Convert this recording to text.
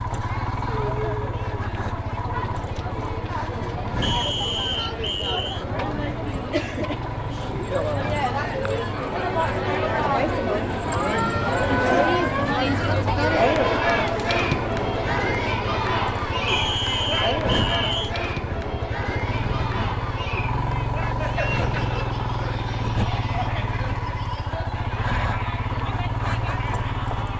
(no speech)